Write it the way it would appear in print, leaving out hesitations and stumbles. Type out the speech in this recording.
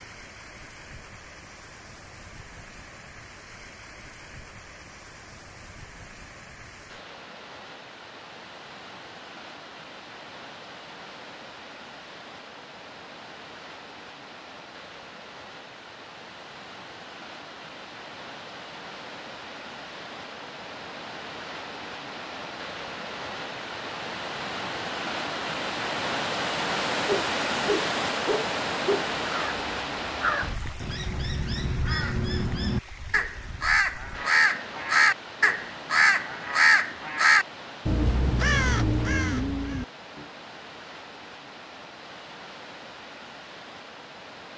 (no speech)